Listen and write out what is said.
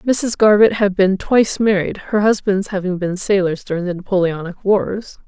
Mrs. Garbutt had been twice married, her husbands having been sailors during the Napoleonic Wars.